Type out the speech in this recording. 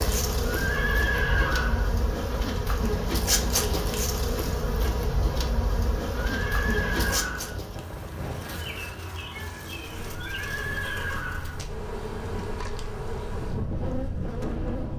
(no speech)